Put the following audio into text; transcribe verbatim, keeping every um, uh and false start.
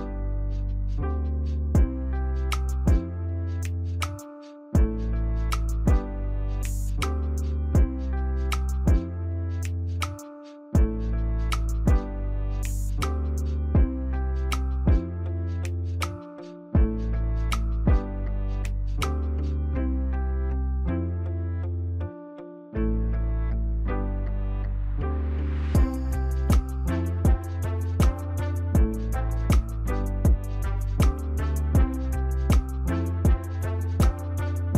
(no speech)